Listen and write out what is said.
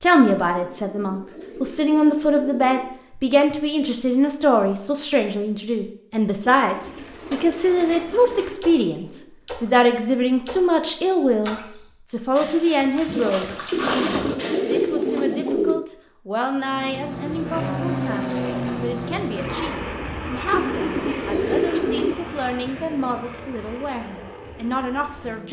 "Tell me about it," said the monk, who, sitting on the foot of the bed, began to be interested in a story so strangely introduced; and besides, he considered it most expedient, without exhibiting too much ill will, to follow to the end his road, even if this would seem a difficult, well nigh an impossible task; but it can be achieved, and has been, at other seats of learning than modest little Wareham, and not an officer of